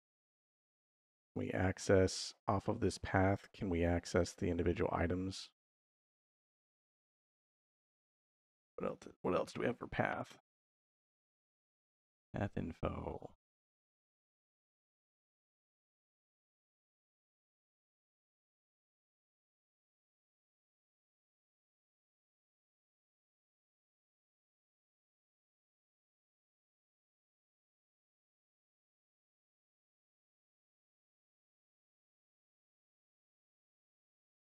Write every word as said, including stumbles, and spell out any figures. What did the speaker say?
we access off of this path? Can we access the individual items? What else, what else do we have for path? Path info.